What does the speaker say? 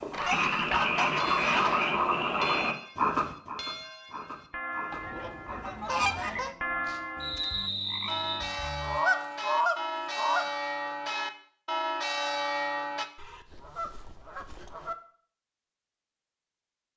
(no speech)